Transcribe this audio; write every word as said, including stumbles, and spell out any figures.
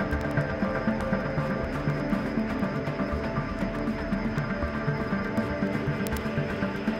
(no speech)